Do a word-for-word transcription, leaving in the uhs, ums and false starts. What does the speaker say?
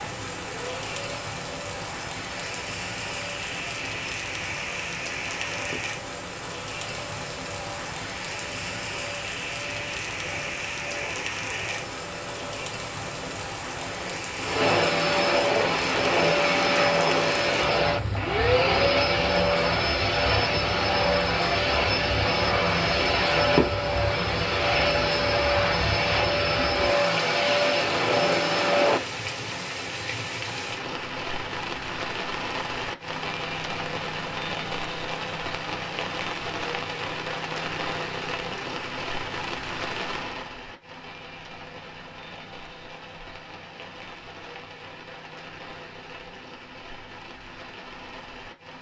(no speech)